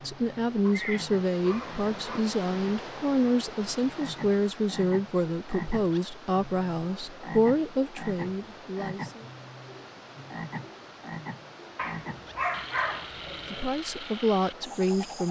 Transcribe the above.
Streets and avenues were surveyed, parks designed, corners of central squares reserved for the proposed Opera House. Board of Trade license. The price of lots ranged from